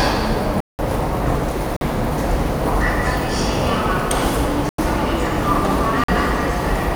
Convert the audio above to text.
(no speech)